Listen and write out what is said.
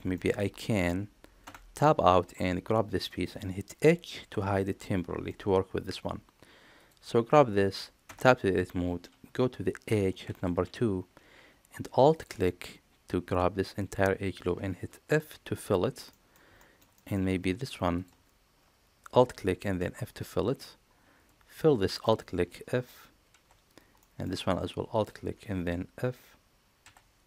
maybe I can tab out and grab this piece and hit H to hide it temporarily to work with this one. So grab this, tap to edit mode, go to the edge, hit number 2, and alt click to grab this entire edge loop and hit F to fill it. And maybe this one, alt click and then F to fill it. Fill this, alt click F, and this one as well, alt click and then F.